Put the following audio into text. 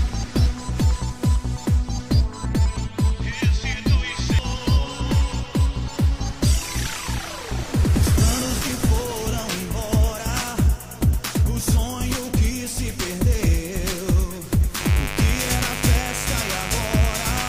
(no speech)